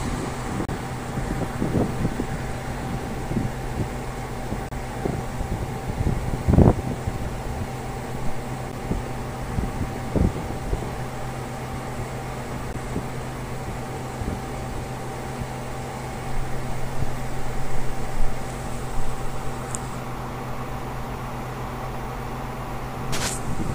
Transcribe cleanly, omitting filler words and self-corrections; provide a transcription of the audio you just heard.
(no speech)